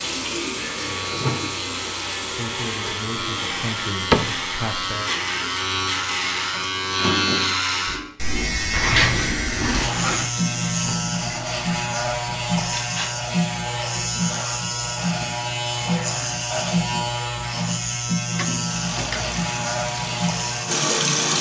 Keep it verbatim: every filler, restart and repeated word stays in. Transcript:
Associated with the military countries past that.